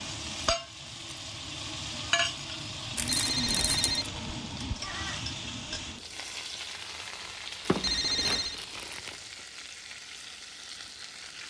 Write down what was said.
(no speech)